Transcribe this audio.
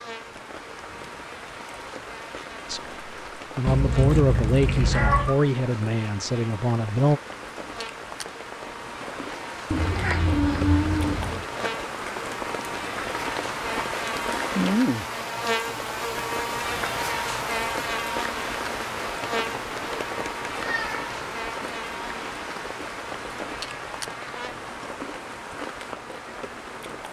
And on the border of the lake, he saw a hoary-headed man sitting upon a mill.